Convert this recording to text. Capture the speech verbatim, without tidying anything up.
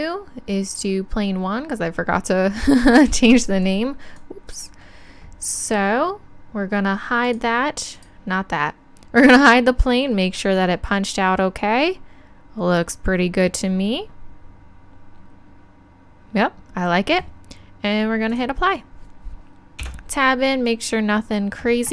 is to plane one because I forgot to change the name. Oops. So we're gonna hide that, not that. We're gonna hide the plane, make sure that it punched out okay. Looks pretty good to me. Yep, I like it. And we're gonna hit apply. Tab in, make sure nothing crazy